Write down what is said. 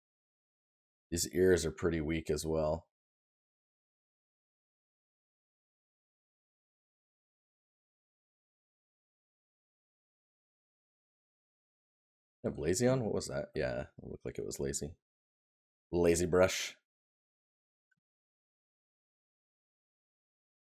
These ears are pretty weak as well. Blazion? What was that? Yeah, it looked like it was lazy. Lazy brush.